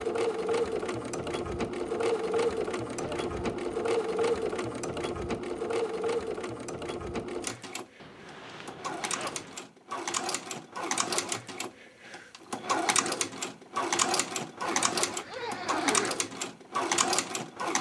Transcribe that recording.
(no speech)